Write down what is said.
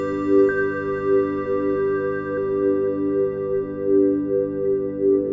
(no speech)